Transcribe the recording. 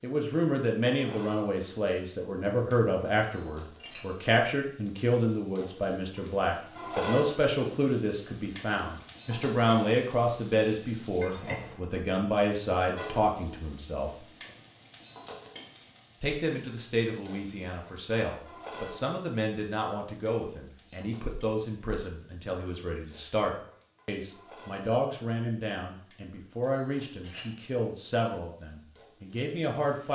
It was rumored that many of the runaway slaves that were never heard of afterward were captured and killed in the woods by Mr. Black, but no special clue to this could be found. Mr. Brown lay across the bed as before, with a gun by his side, talking to himself. Take them into the state of Louisiana for sale, but some of the men did not want to go with him, and he put those in prison until he was ready to start. My dogs ran him down, and before I reached him he killed several of them. He gave me a hard fight.